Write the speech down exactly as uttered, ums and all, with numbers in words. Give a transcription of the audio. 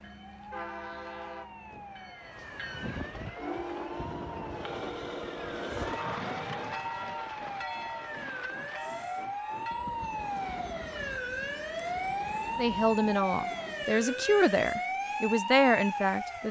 They held him in awe. There is a cure there. It was there, in fact, that